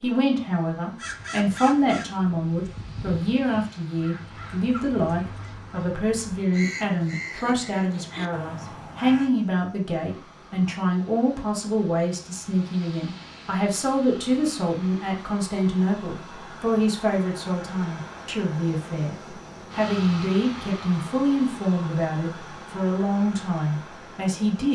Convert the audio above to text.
He went, however, and from that time onward, for year after year, lived the life of a persevering Adam, thrust out of his paradise, hanging about the gate and trying all possible ways to sneak in again. I have sold it to the Sultan at Constantinople for his favourite sultana to the affair, having indeed kept him fully informed about it for a long time, as he did